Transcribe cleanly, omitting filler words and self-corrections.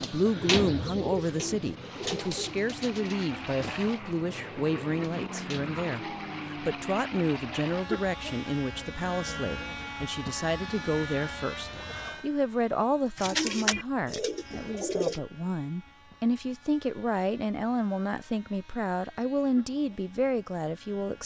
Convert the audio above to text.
Blue gloom hung over the city, which was scarcely relieved by a few bluish wavering lights here and there. But Trot knew the general direction in which the palace lay, and she decided to go there first. "You have read all the thoughts of my heart, at least all but one, and if you think it right and Ellen will not think me proud, I will indeed be very glad if you will accept